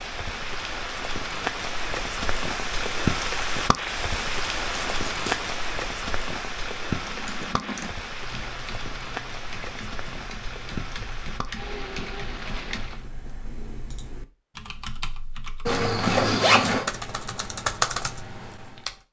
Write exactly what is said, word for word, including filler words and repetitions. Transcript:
(no speech)